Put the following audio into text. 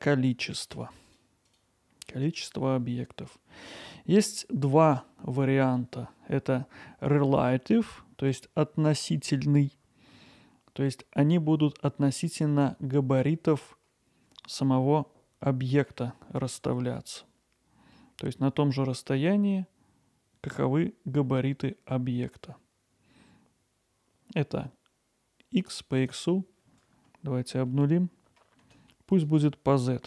количество. Количество объектов. Есть два варианта. Это relative, то есть относительный. То есть они будут относительно габаритов самого объекта расставляться. То есть на том же расстоянии, каковы габариты объекта. Это x по x. Давайте обнулим. Пусть будет по z.